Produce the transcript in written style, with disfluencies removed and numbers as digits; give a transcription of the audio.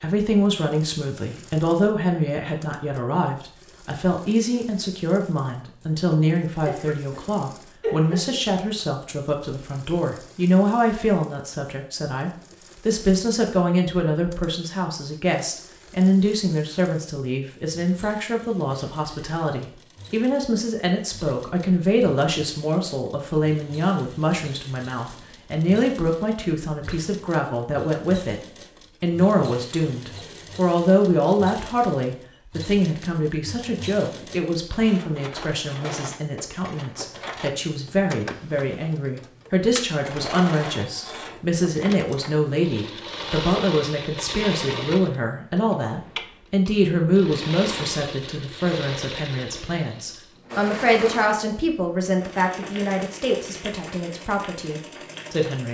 Everything was running smoothly, and although Henriette had not yet arrived, I felt easy and secure of mind until nearing 5:30 o'clock, when Mrs. Shadd herself drove up to the front door. "You know how I feel on that subject," said I. "This business of going into another person's house as a guest, and inducing their servants to leave, is an infraction of the laws of hospitality." Even as Mrs. Ennis spoke, I conveyed a luscious morsel of filet mignon with mushrooms to my mouth, and nearly broke my tooth on a piece of gravel that went with it. And Nora was doomed; for although we all laughed heartily, the thing had come to be such a joke, it was plain from the expression of Mrs. Ennis's countenance that she was very, very angry. Her discharge was unrighteous. Mrs. Innitt was no lady. The butler was in a conspiracy to ruin her, and all that. Indeed, her mood was most receptive to the furtherance of Henriette's plans. "I'm afraid the Charleston people resent the fact that the United States is protecting its property," said Henriette.